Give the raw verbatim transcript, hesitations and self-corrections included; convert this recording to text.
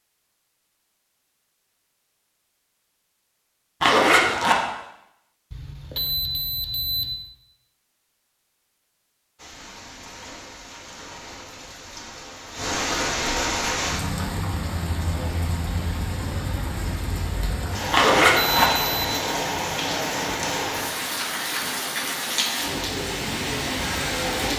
(no speech)